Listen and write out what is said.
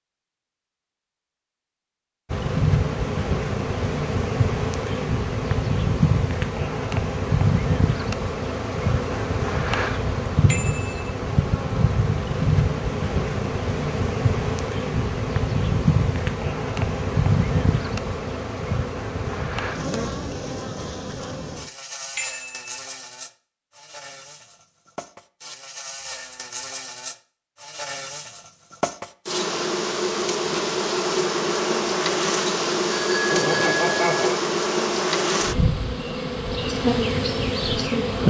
(no speech)